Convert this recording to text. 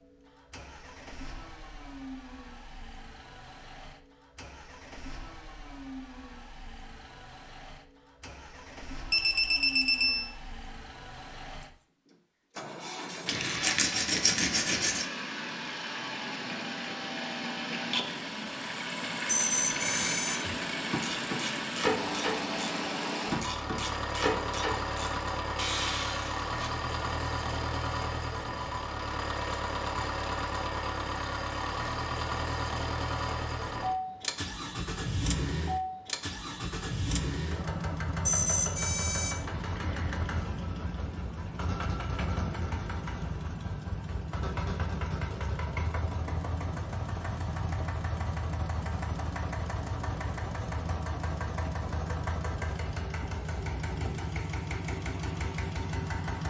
(no speech)